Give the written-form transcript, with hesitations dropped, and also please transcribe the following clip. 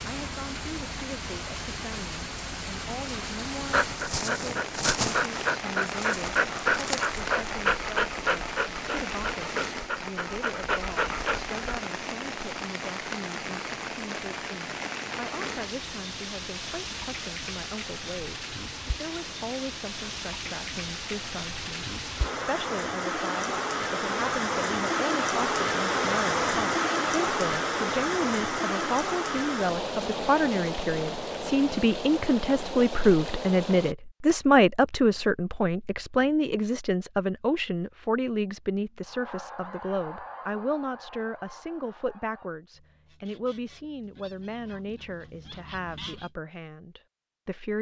I have gone through the puberty of Cassandra, and all these memoirs, essays, and resemblance published reflecting the stories of the Bacchus, the invader of Gaul, dug out of a sand pit in the Dauphiné in 1613. I ought by this time to have been quite accustomed to my uncle's ways, but there was always something fresh about him to astonish me. Especially, I replied, if it happens that we have only fostered in this manner of thought. Therefore, the genuineness of a fossil human relic of the Quaternary period seemed to be incontestably proved and admitted. This might, up to a certain point, explain the existence of an ocean 40 leagues beneath the surface of the globe. I will not stir a single foot backwards, and it will be seen whether man or nature is to have the upper hand. The Fury